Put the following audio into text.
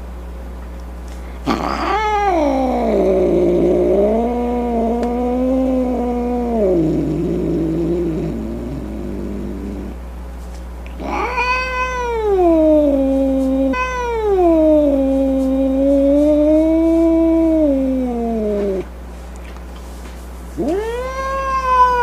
(no speech)